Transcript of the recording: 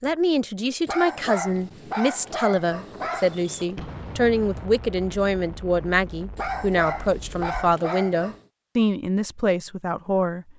"Let me introduce you to my cousin, Miss Tulliver," said Lucy, turning with wicked enjoyment toward Maggie, who now approached from the farther window. Seen in this place without horror,